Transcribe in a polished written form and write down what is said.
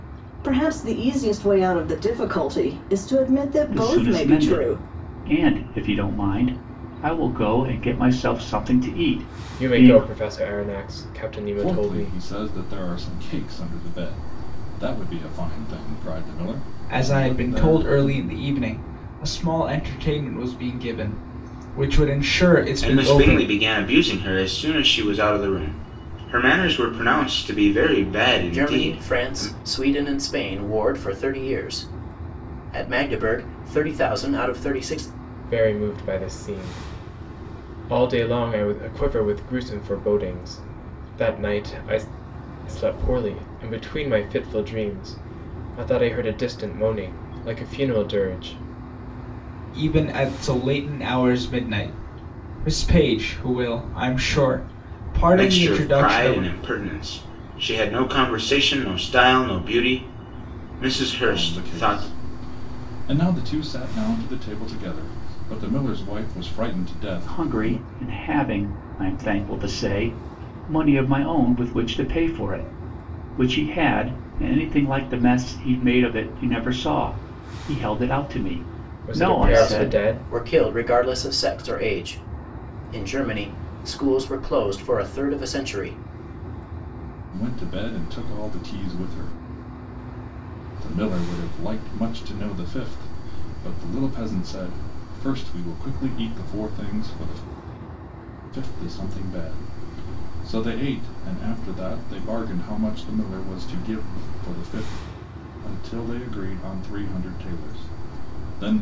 Perhaps the easiest way out of the difficulty is to admit that both may be true. And, if you don't mind, I will go and get myself something to eat. You may go, Professor Aronnax, Captain Nemo told me. He says that there are some cakes under the bed. That would be a fine thing, cried the miller. As I had been told early in the evening, a small entertainment was being given, which would ensure its and Miss Bingley began abusing her as soon as she was out of the room. Her manners were pronounced to be very bad indeed. Germany, France, Sweden, and Spain warred for 30 years. At Magdeburg, 30,000 out of 36. Very moved by this scene. All day long I was a-quiver with gruesome forebodings. That night I slept poorly, and between my fitful dreams, I thought I heard a distant moaning, like a funeral dirge. Even at so late an hour as midnight, Miss Page, who will, I am sure, pardon the introduction of pride and impertinence. She had no conversation, no style, no beauty. Mrs. Hurst thought... And now the two sat down to the table together, but the miller's wife was frightened to death. Hungry, and having, I am thankful to say, money of my own with which to pay for it, which he had, and anything like the mess he'd made of it you never saw. He held it out to me. No, I said, dead? Were killed regardless of sex or age. In Germany, schools were closed for a third of a century. Went to bed and took all the teas with her. The miller would have liked much to know the fifth, but the little peasant said, "First we will quickly eat the 4 things, for the 5th is something bad." So they ate, and after that they bargained how much the miller was to give for the 5th, until they agreed on 300 tailors.